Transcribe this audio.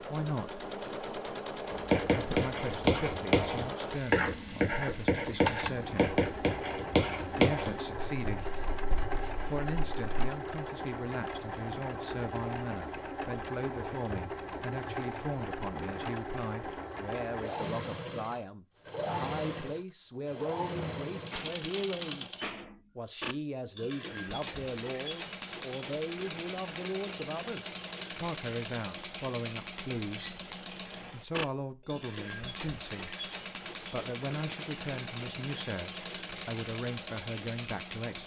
Why not? My trips to Tripoli seem external, on purpose to disconcert him. The effort succeeded. For an instant he unconsciously relapsed into his old servile manner, bent low before me, and actually fawned upon me as he replied, "Where is the Rock of Triumph, the high place where Rome embraced her heroes? Was she as those who love their lords, or they who love the lords of others?" Parker is out, following up clues, and so are Lord Godalming and Chintzy, but that when I should return from this new search, I would arrange for her going back to Exeter.